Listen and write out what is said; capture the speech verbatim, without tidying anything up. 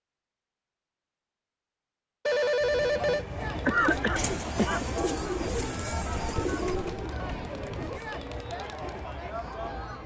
(no speech)